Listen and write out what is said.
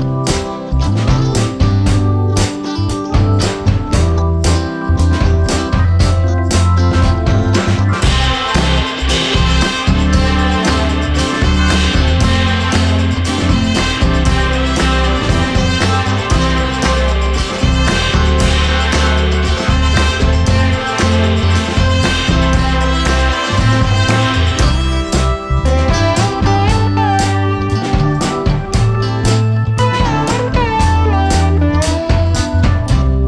(no speech)